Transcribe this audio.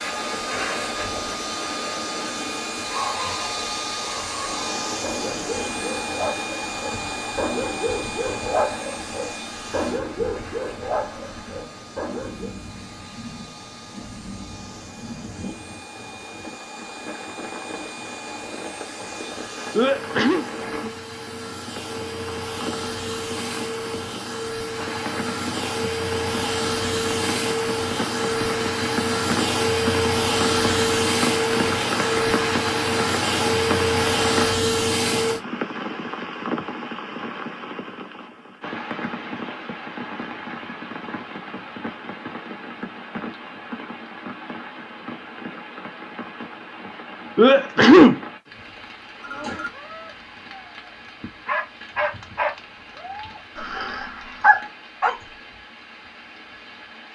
(no speech)